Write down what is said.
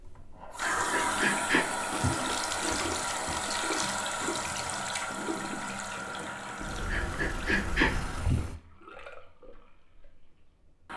(no speech)